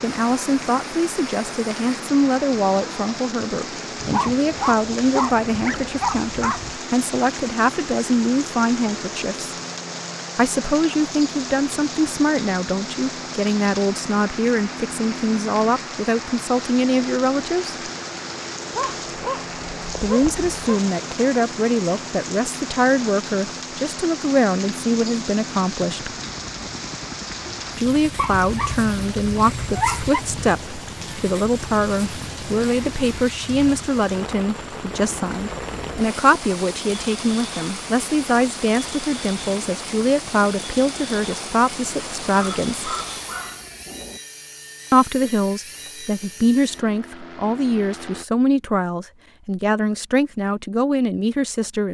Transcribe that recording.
Then Allison thoughtfully suggested a handsome leather wallet for Uncle Herbert, and Julia Cloud lingered by the handkerchief counter and selected half a dozen new fine handkerchiefs. "I suppose you think you've done something smart now, don't you? Getting that old snob here and fixing things all up without consulting any of your relatives?" The rooms had assumed that cleared-up, ready look that rests the tired worker just to look around and see what has been accomplished. Julia Cloud turned and walked with swift step to the little parlor where lay the paper she and Mr. Luddington had just signed, and a copy of which he had taken with him. Leslie's eyes danced with her dimples as Julia Cloud appealed to her to stop this extravagance. Off to the hills that had been her strength all the years through so many trials, and gathering strength now to go in and meet her sister